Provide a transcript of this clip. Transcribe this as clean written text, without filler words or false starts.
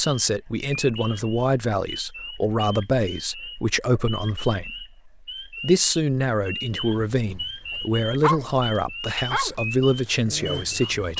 sunset, we entered one of the wide valleys, or rather bays, which open on the plain. This soon narrowed into a ravine, where a little higher up the house of Villa Vicencio is situated.